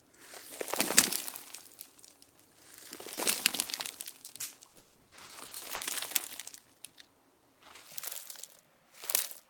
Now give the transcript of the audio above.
(no speech)